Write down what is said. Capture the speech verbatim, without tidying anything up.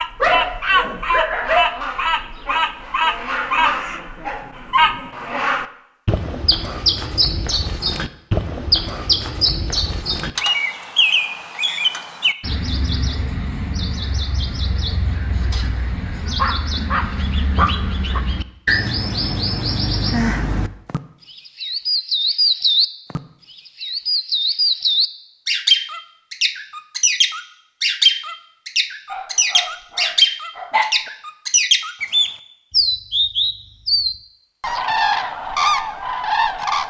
(no speech)